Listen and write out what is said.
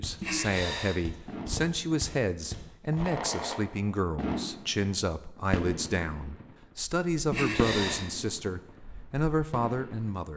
sad, heavy, sensuous heads and necks of sleeping girls, chins up, eyelids down, studies of her brothers and sister, and of her father and mother.